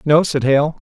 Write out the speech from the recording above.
"No," said Hale.